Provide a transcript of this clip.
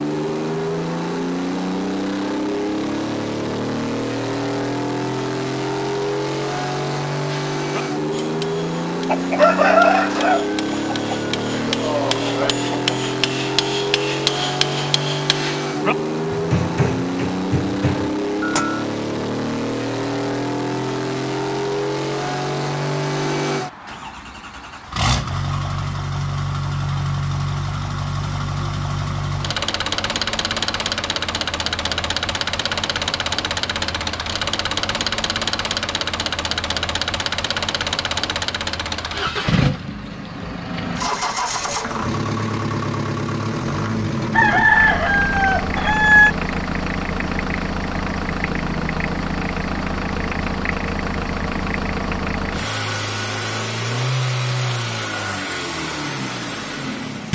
(no speech)